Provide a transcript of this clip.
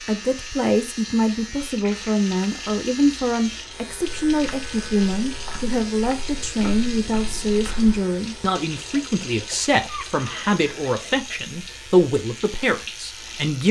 At that place, it might be possible for a man, or even for an exceptionally active woman, to have left the train without serious injury. Not infrequently accept, from habit or affection, the will of the parents, and